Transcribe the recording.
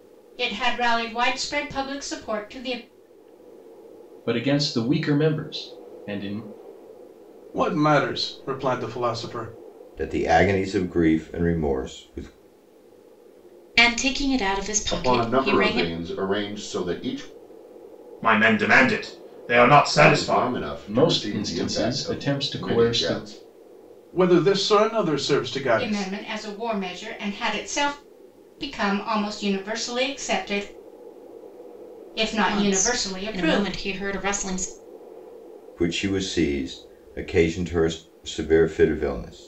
It had rallied widespread public support to the... but against the weaker members, and in... What matters, replied the philosopher, that the agonies of grief and remorse with... And taking it out of his pocket, upon a number of veins arranged so that each... My men demand it. They are not satisfied. Most instances, attempts to coerce them. Whether this or another serves to guide us. The amendment as a war measure and had itself become almost universally accepted, if not universally approved. In a moment he heard a rustling... which she was seized, occasioned her a severe fit of illness.